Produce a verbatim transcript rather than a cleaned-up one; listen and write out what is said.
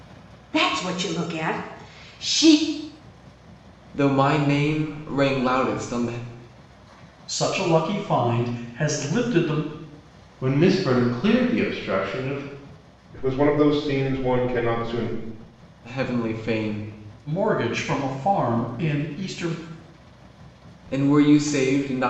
That's what you look at. She... Though my name rang loudest on the... Such a lucky find has lifted them. When Miss Burnham cleared the obstruction of... It was one of those scenes one cannot soon... Heavenly fame. Mortgage from a farm in Eastern... And were you saved and not...